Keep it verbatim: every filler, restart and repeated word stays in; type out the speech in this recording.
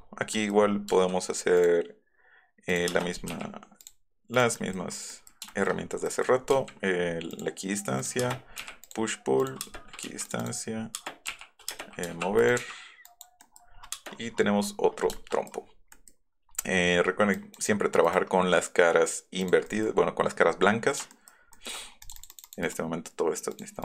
Aquí igual podemos hacer eh, la misma, las mismas herramientas de hace rato. Eh, la equidistancia, push pull, equidistancia, eh, mover. Y tenemos otro trompo. Eh, recuerden siempre trabajar con las caras invertidas, bueno, con las caras blancas. En este momento todo esto está